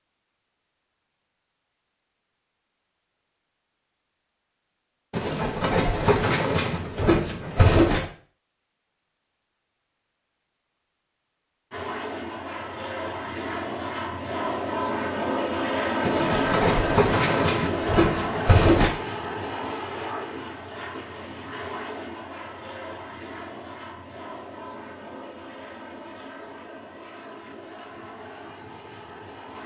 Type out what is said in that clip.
(no speech)